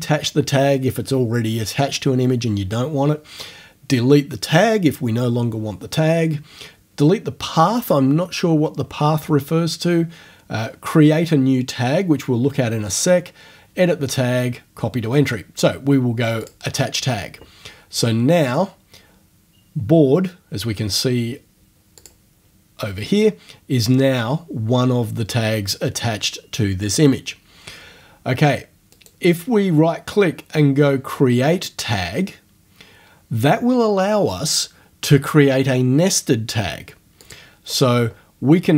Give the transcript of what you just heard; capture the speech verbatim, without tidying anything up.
attach the tag if it's already attached to an image and you don't want it. Delete the tag if we no longer want the tag. Delete the path. I'm not sure what the path refers to. Uh, create a new tag, which we'll look at in a sec. Edit the tag, copy to entry. So we will go attach tag. So now board, as we can see over here, is now one of the tags attached to this image. Okay, if we right click and go create tag, that will allow us to create a nested tag. So we can